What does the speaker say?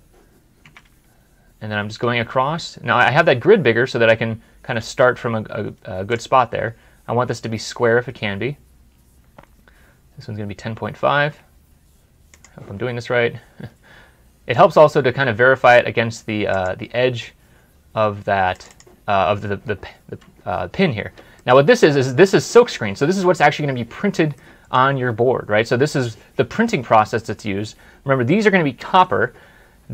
And then I'm just going across. Now I have that grid bigger so that I can kind of start from a good spot there. I want this to be square if it can be. This one's going to be 10.5. I hope I'm doing this right. It helps also to kind of verify it against the edge of that the pin here. Now what this is silkscreen. So this is what's actually going to be printed on your board, right? So this is the printing process that's used. Remember, these are going to be copper.